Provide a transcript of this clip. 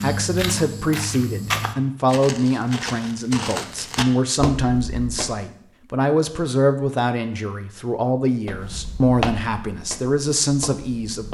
Accidents have preceded and followed me on trains and boats, and were sometimes in sight. But I was preserved without injury through all the years. More than happiness, there is a sense of ease, of